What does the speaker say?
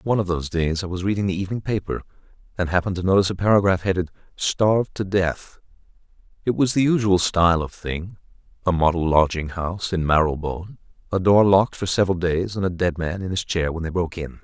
One of those days I was reading the evening paper and happened to notice a paragraph headed, "Starved to Death." It was the usual style of thing: a model lodging house in Marylebone, a door locked for several days, and a dead man in his chair when they broke in.